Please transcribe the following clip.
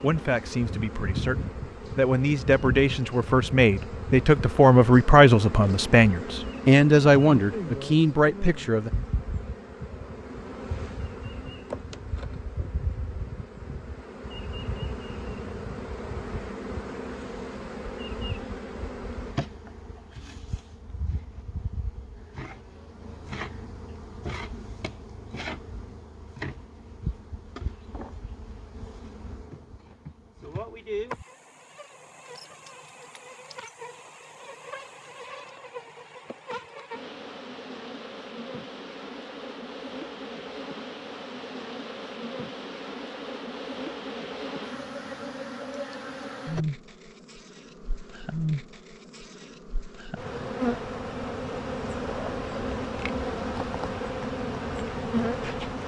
One fact seems to be pretty certain, that when these depredations were first made, they took the form of reprisals upon the Spaniards. And as I wondered, a keen, bright picture of what we do.